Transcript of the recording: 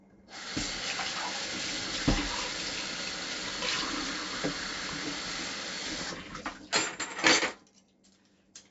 (no speech)